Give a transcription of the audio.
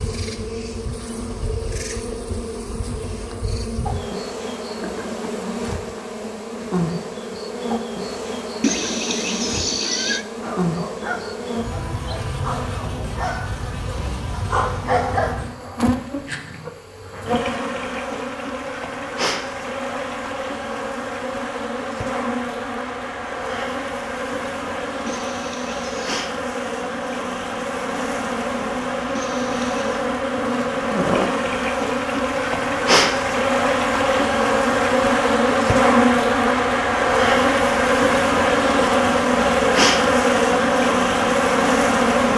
(no speech)